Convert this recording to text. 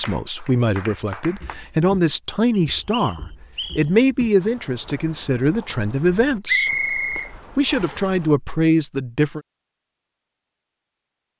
cosmos, we might have reflected, and on this tiny star, it may be of interest to consider the trend of events. We should have tried to appraise the different